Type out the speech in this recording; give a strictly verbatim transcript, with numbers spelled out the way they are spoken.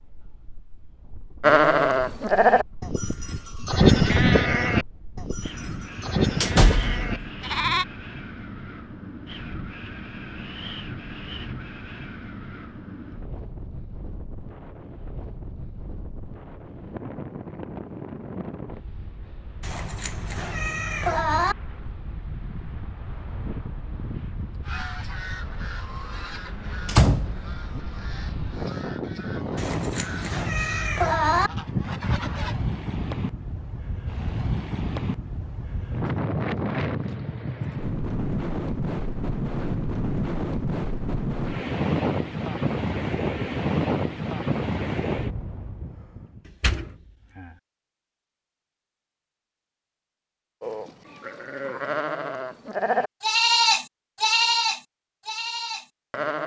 Oh.